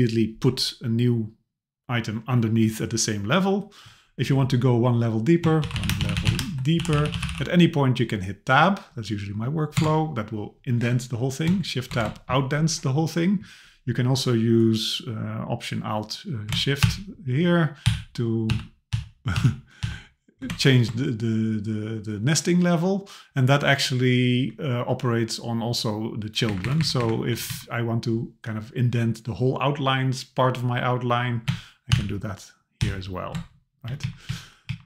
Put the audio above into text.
immediately put a new item underneath at the same level. If you want to go one level deeper, at any point you can hit tab. That's usually my workflow. That will indent the whole thing. Shift tab outdents the whole thing. You can also use Option Alt Shift here to change the nesting level, and that actually operates on also the children. So if I want to kind of indent the whole outlines, part of my outline, I can do that here as well, right?